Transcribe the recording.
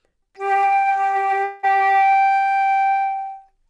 (no speech)